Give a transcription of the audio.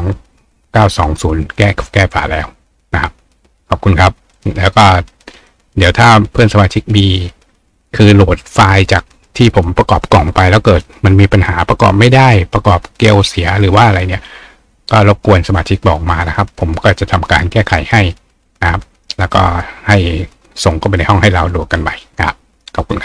920แก้ฝาแล้วนะครับขอบคุณครับแล้วก็เดี๋ยวถ้าเพื่อนสมาชิกมีคือโหลดไฟล์จากที่ผมประกอบกล่องไปแล้วเกิดมันมีปัญหาประกอบไม่ได้ประกอบเกลเสียหรือว่าอะไรเนี่ยก็รบกวนสมาชิกบอกมานะครับผมก็จะทำการแก้ไขให้นะครับแล้วก็ให้ส่งเข้าไปในห้องให้เราโหลดกันใหม่ครับขอบคุณ